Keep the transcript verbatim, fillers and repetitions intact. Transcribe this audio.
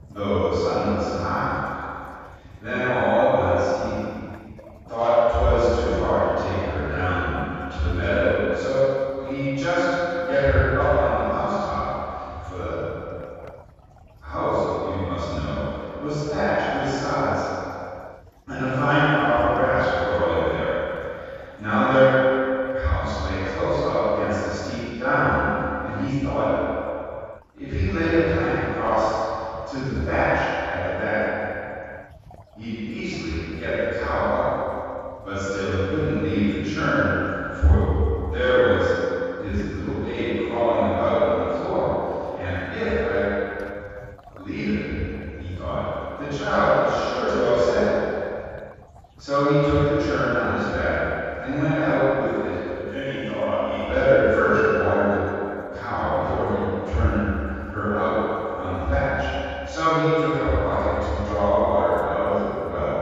though the sun was high. Then all at once he thought 'twas too hard to take her down to the meadow, so he just get her up on the housetop, for the house, you must know, was thatched with sods, and a fine crop of grass growing there. Now their house lay close up against the steep down, and he thought if he laid a plank across to the thatch at the back, he'd easily get the cow up, but still he couldn't leave the churn, for there was his little babe crawling about on the floor, and if I leave it, he thought, the child is sure to upset. So he took the churn on his back and went out with it. Then he thought he'd better first water the cow before he turned her out on the thatch. So he took a bucket to draw water out of the well.